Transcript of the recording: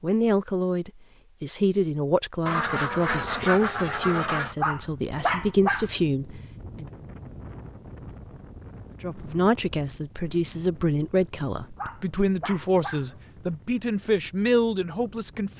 When the alkaloid is heated in a watch glass with a drop of strong sulfuric acid until the acid begins to fume, and a drop of nitric acid produces a brilliant red colour. Between the two forces, the beaten fish milled in hopeless confusion.